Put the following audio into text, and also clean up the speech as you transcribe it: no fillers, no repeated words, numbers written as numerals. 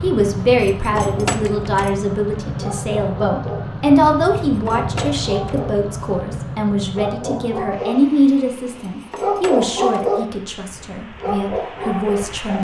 He was very proud of his little daughter's ability to sail a boat, and although he watched her shape the boat's course and was ready to give her any needed assistance, he was sure that he could trust her. Her voice trembled.